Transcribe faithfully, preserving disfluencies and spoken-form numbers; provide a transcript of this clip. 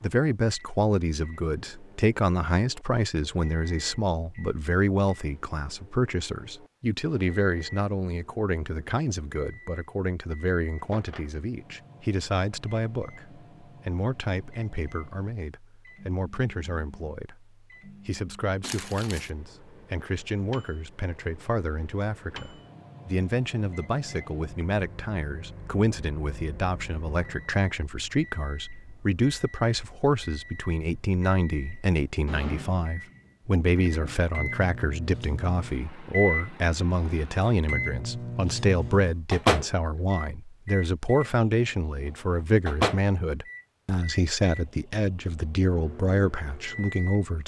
The very best qualities of goods take on the highest prices when there is a small but very wealthy class of purchasers. Utility varies not only according to the kinds of good, but according to the varying quantities of each. He decides to buy a book, and more type and paper are made, and more printers are employed. He subscribes to foreign missions, and Christian workers penetrate farther into Africa. The invention of the bicycle with pneumatic tires, coincident with the adoption of electric traction for streetcars, reduced the price of horses between eighteen ninety and eighteen ninety-five. When babies are fed on crackers dipped in coffee, or, as among the Italian immigrants, on stale bread dipped in sour wine, there is a poor foundation laid for a vigorous manhood. As he sat at the edge of the dear old briar patch looking over